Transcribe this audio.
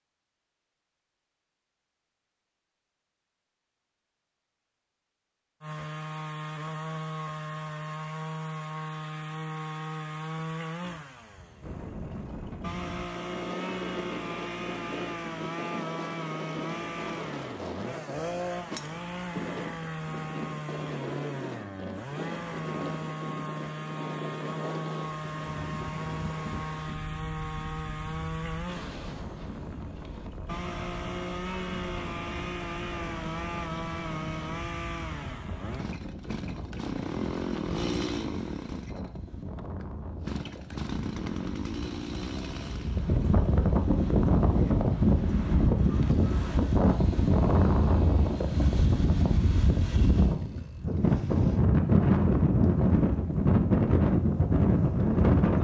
(no speech)